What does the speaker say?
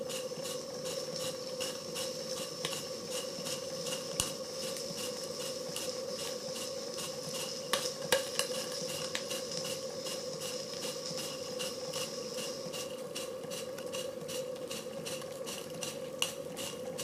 (no speech)